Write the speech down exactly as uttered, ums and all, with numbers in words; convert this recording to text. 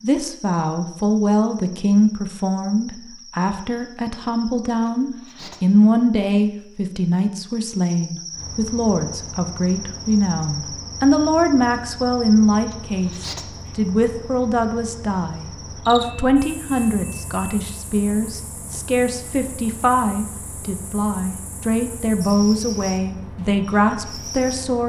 This vow full well the king performed, after at Humbledown, in one day fifty knights were slain, with lords of great renown. And the Lord Maxwell in like case did with Earl Douglas die. Of twenty hundred Scottish spears, scarce fifty-five did fly. Straight their bows away, they grasped their swords